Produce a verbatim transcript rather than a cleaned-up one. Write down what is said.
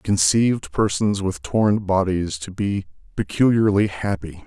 conceived persons with torn bodies to be peculiarly happy.